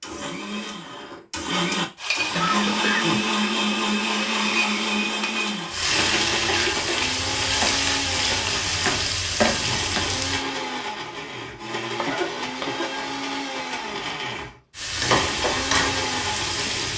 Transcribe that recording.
(no speech)